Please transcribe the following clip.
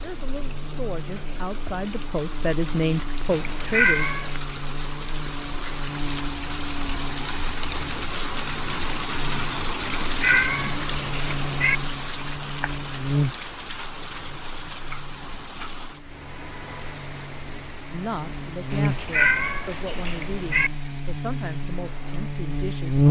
There's a little store just outside the post that is named Post Traders. Not look natural, but what one is eating, for sometimes the most tempting dishes